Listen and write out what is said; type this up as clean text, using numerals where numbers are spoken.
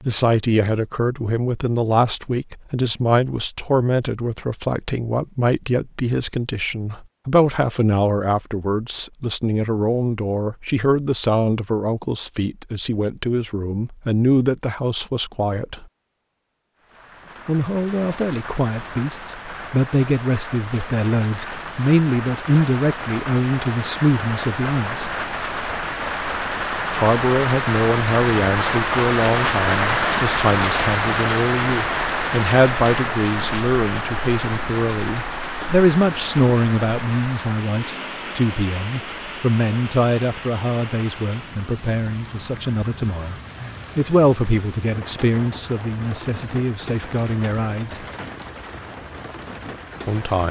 This idea had occurred to him within the last week, and his mind was tormented with reflecting what might yet be his condition. About half an hour afterwards, listening at her own door, she heard the sound of her uncle's feet as he went to his room, and knew that the house was quiet. On the whole, they are fairly quiet beasts, but they get restive with their loads, mainly but indirectly owing to the smoothness of the ice. Barbara had known Harry Annesley for a long time, as time is counted in early youth, and had by degrees learned to hate him thoroughly. There is much snoring about me as I write, 2 p.m, from men tired after a hard day's work and preparing for such another tomorrow. It's well for people to get experience of the necessity of safeguarding their eyes. One time